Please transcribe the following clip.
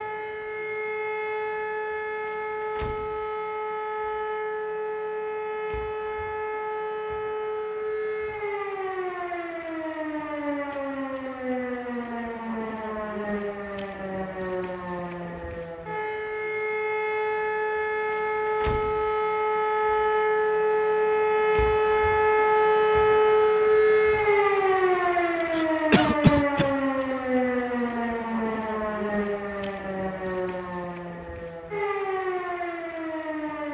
(no speech)